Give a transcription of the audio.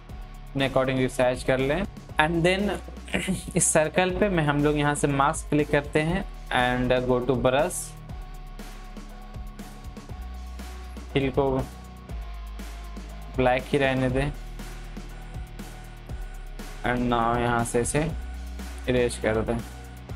अपने according resize कर लें। एंड देन इस सर्कल पे मैं हम लोग यहाँ से मास्क क्लिक करते हैं and go to brush, fill को ब्लैक ही रहने दें एंड नाउ यहाँ से इसे इरेज कर दें।